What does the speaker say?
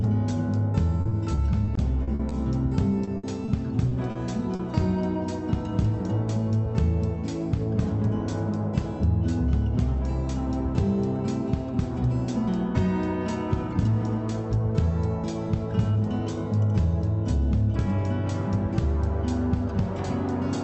(no speech)